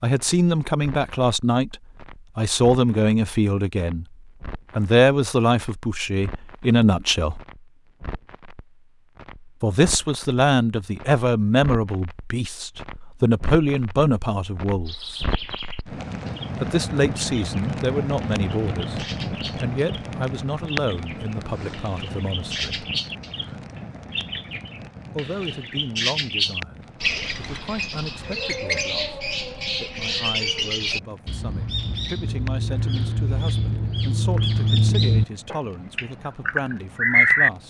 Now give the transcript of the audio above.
I had seen them coming back last night. I saw them going afield again. And there was the life of Boucher in a nutshell. For this was the land of the ever-memorable beast, the Napoleon Bonaparte of wolves. At this late season there were not many boarders, and yet I was not alone in the public part of the monastery. Although it had been long desired, it was quite unexpectedly at last that my eyes rose above the summit, attributing my sentiments to the husband, and sought to conciliate his tolerance with a cup of brandy from my flask.